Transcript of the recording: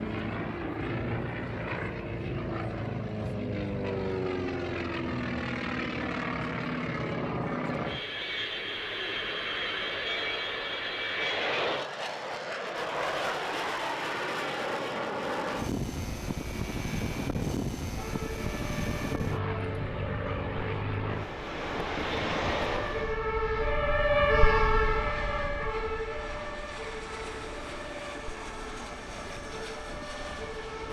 (no speech)